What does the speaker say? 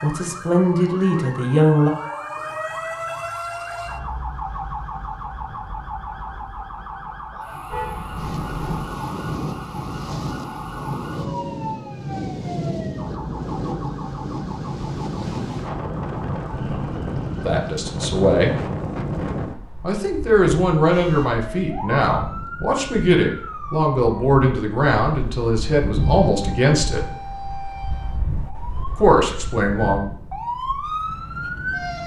What a splendid leader the young lion. That distance away. I think there is one right under my feet now. Watch me get him. Longbill bored into the ground until his head was almost against it. Of course, explained Long.